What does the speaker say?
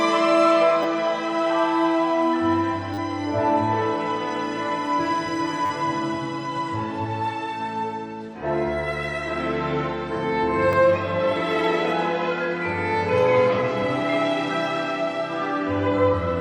(no speech)